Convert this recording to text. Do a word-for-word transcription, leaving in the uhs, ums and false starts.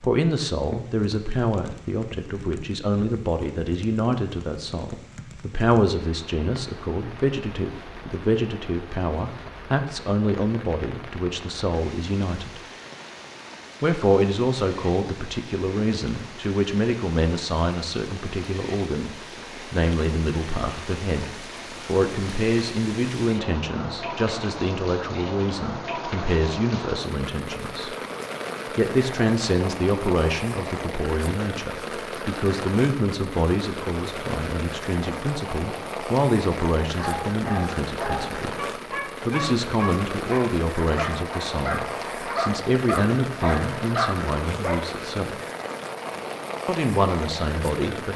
For in the soul there is a power, the object of which is only the body that is united to that soul. The powers of this genus are called vegetative. The vegetative power acts only on the body to which the soul is united. Wherefore it is also called the particular reason, to which medical men assign a certain particular organ, namely the middle part of the head, for it compares individual intentions, just as the intellectual reason compares universal intentions. Yet this transcends the operation of the corporeal nature, because the movements of bodies are caused by an extrinsic principle, while these operations are from an intrinsic principle. For this is common to all the operations of the soul, since every animate thing in some way moves itself. Not in one and the same body, but